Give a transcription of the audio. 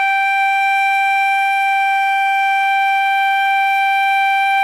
(no speech)